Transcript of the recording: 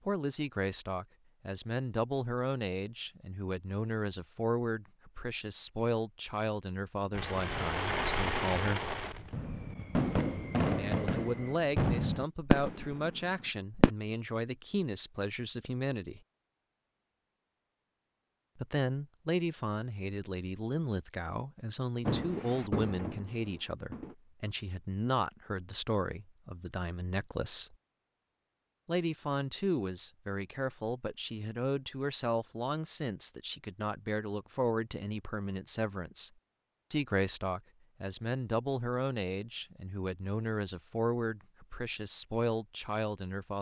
Poor Lizzie Greystock, as men double her own age, and who had known her as a forward, capricious, spoiled child in her father's lifetime, would still call her. A man with a wooden leg may stump about through much action and may enjoy the keenest pleasures of humanity. But then Lady Fawn hated Lady Linlithgow as only two old women can hate each other, and she had not heard the story of the diamond necklace. Lady Fawn too was very careful, but she had owed to herself long since that she could not bear to look forward to any permanent severance. Lizzie Greystock, as men double her own age, and who had known her as a forward, capricious, spoiled child in her father's